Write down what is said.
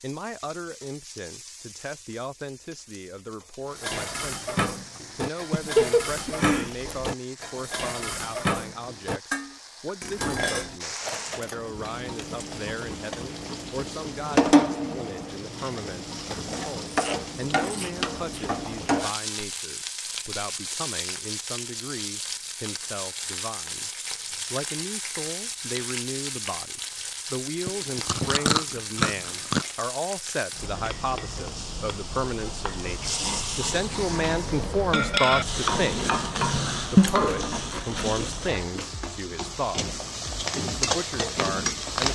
In my utter impotence to test the authenticity of the report of my senses, to know whether the impressions they make on me correspond with outlying objects, what difference does it make, whether Orion is up there in heaven, or some God-cast image in the firmament of his home? And no man touches these divine natures, without becoming, in some degree, himself divine. Like a new soul, they renew the body. The wheels and springs of man are all set to the hypothesis of the permanence of nature. The sensual man conforms thoughts to things. The poet conforms things to his thoughts. The butcher's cart and the